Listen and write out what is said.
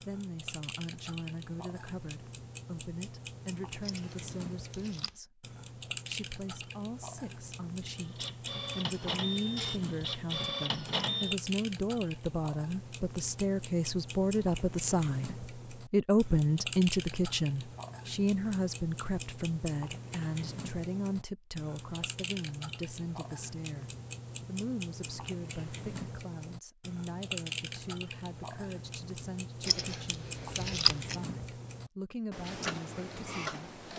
Then they saw Aunt Joanna go to the cupboard, open it, and return with the silver spoons. She placed all 6 on the sheet, and with a lean finger counted them. There was no door at the bottom, but the staircase was boarded up at the side. It opened into the kitchen. She and her husband crept from bed, and, treading on tiptoe across the room, descended the stair. The moon was obscured by thick clouds, and neither of the two had the courage to descend to the kitchen side by side. Looking about them as they proceeded,